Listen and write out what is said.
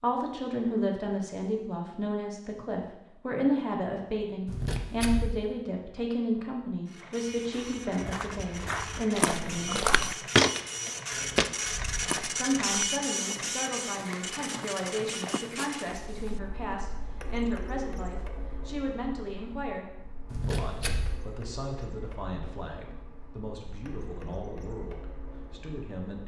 All the children who lived on the sandy bluff known as the Cliff were in the habit of bathing, and the daily dip taken in company was the chief event of the day in the afternoon. Sometimes suddenly, startled by an intense realization of the contrast between her past and her present life, she would mentally inquire, But the sight of the defiant flag, the most beautiful in all the world, stirred him and